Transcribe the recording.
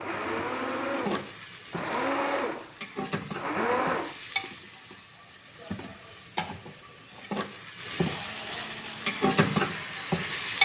(no speech)